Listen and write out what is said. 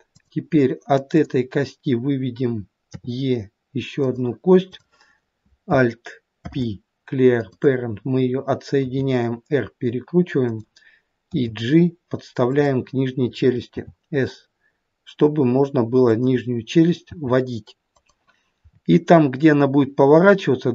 Теперь от этой кости выведем Е еще одну кость. Alt-P, Clear Parent. Мы ее отсоединяем, R перекручиваем. И G подставляем к нижней челюсти. S. Чтобы можно было нижнюю челюсть вводить. И там, где она будет поворачиваться,